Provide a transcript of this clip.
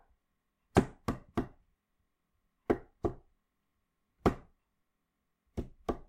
(no speech)